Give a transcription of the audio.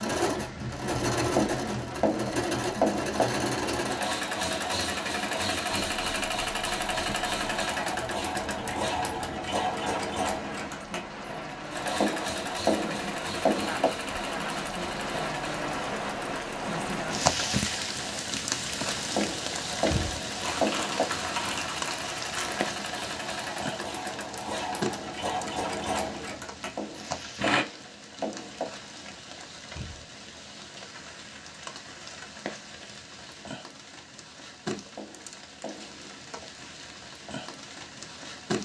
(no speech)